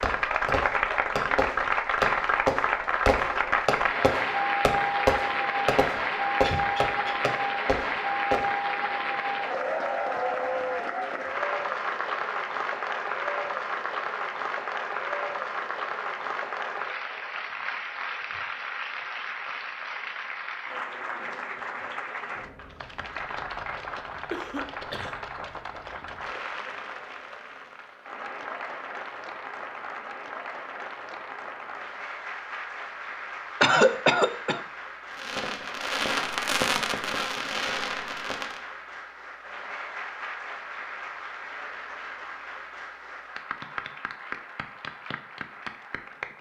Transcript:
(no speech)